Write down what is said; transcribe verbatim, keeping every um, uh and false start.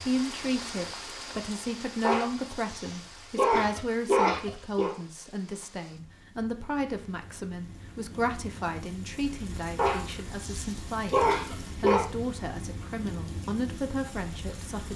He entreated, but as he could no longer threaten, his prayers were received with coldness and disdain, and the pride of Maximin was gratified in treating Diocletian as a suppliant, and his daughter as a criminal, honoured with her friendship, suffered